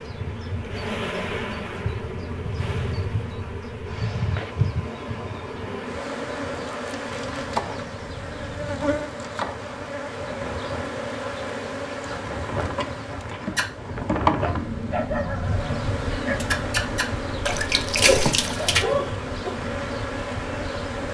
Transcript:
(no speech)